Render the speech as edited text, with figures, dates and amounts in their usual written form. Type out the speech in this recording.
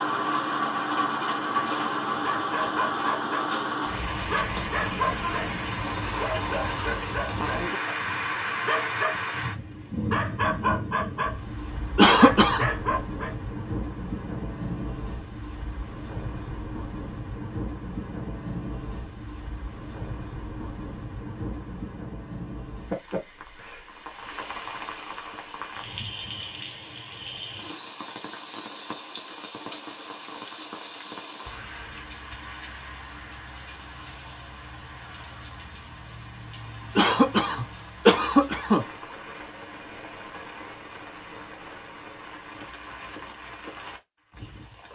(no speech)